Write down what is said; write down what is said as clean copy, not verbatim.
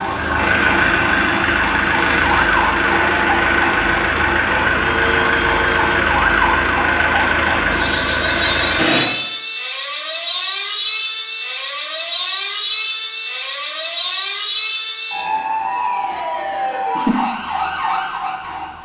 (no speech)